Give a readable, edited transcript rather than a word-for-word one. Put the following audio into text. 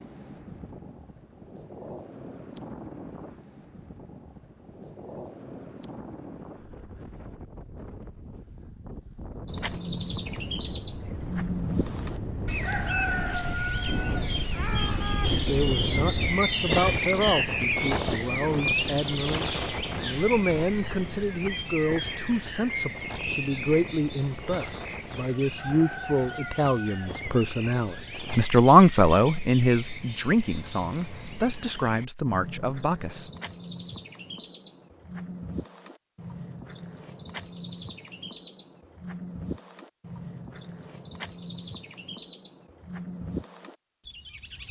There was not much about Peraltee to arouse admiration, and the little man considered his girls too sensible to be greatly impressed by this youthful Italian's personality. Mr. Longfellow, in his Drinking Song, thus describes the March of Bacchus.